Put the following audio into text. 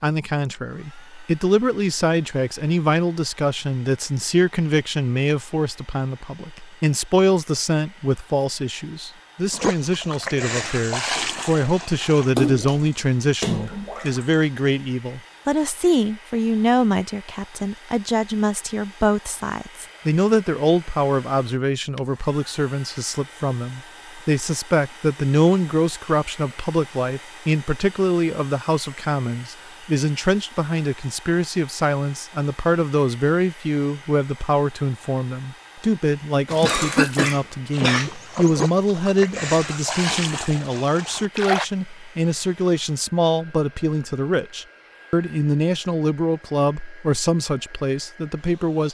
On the contrary, it deliberately sidetracks any vital discussion that sincere conviction may have forced upon the public, and spoils the scent with false issues. This transitional state of affairs, for I hope to show that it is only transitional, is a very great evil. Let us see, for you know, my dear Captain, a judge must hear both sides. They know that their old power of observation over public servants has slipped from them. They suspect that the known gross corruption of public life, and particularly of the House of Commons, is entrenched behind a conspiracy of silence on the part of those very few who have the power to inform them. Stupid, like all people given up to gain, he was muddle-headed about the distinction between a large circulation and a circulation small but appealing to the rich. Heard in the National Liberal Club or some such place that the paper was